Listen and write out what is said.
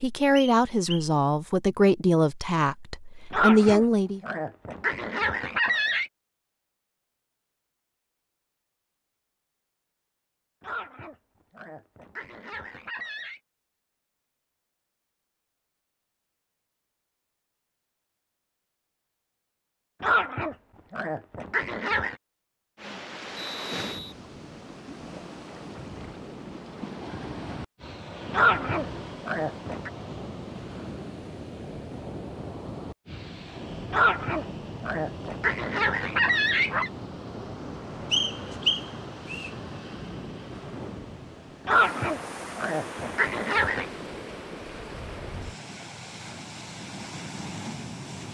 He carried out his resolve with a great deal of tact, and the young lady...